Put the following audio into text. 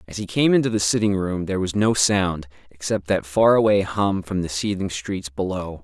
As he came into the sitting room, there was no sound, except that faraway hum from the seething streets below.